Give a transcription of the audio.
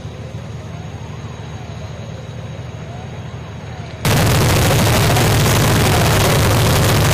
(no speech)